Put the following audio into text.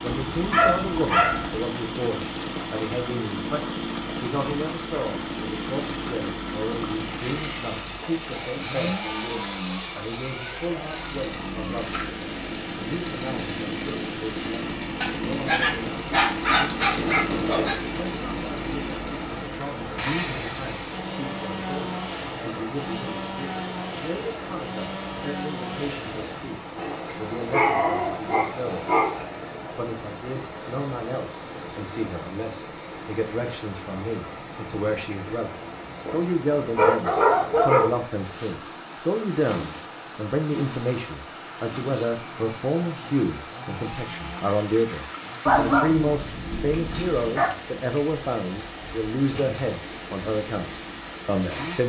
When the king saw the woman who was before him, that it had been requested, he thought he never saw in the court of grace, or in the dream of speak the same thing and live, and he gave his full heart weight and love to him. And he pronounced him good to his name. But if I did, no man else can see her unless they get directions from me as to where she is dwelling. Go you delve in them, son of Lochlan King. Go you down and bring me information as to whether her form of hue and complexion are on Deirdre. The three most famous heroes that ever were found will lose their heads on her account.